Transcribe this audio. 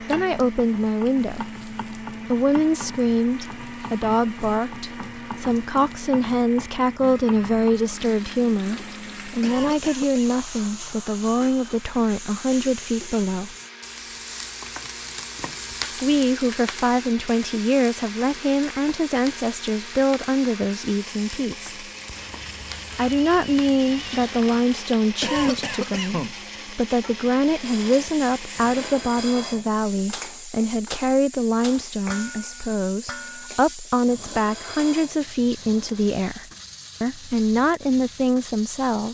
Then I opened my window. A woman screamed, a dog barked, some cocks and hens cackled in a very disturbed humor, and then I could hear nothing but the roaring of the torrent 100 feet below. We who for 25 years have let him and his ancestors build under those eaves in peace. I do not mean that the limestone changed to granite, but that the granite had risen up out of the bottom of the valley and had carried the limestone, I suppose, up on its back hundreds of feet into the air. And not in the things themselves,